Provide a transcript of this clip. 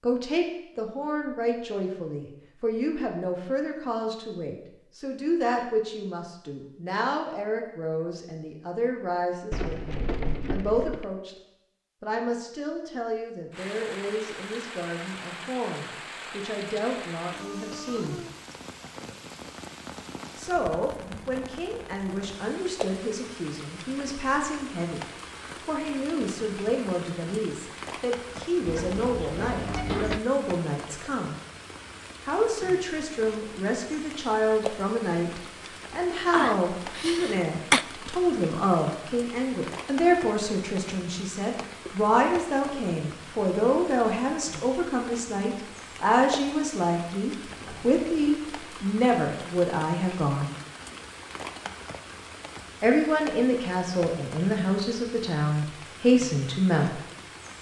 Go take the horn right joyfully, for you have no further cause to wait. So do that which you must do. Now Eric rose, and the other rises with him, and both approached. But I must still tell you that there is in this garden a horn, which I doubt not you have seen. So, when King Anguish understood his accusing, he was passing heavy, for he knew Sir Blamor de Ganis, that he was a noble knight, and of noble knights come. How Sir Tristram rescued a child from a knight, and how Guinevere told him of King Anguish. And therefore, Sir Tristram, she said, ride as thou came, for though thou hadst overcome this knight, as ye was like ye, with thee never would I have gone. Everyone in the castle and in the houses of the town hastened to mount.